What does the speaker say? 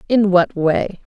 In what way?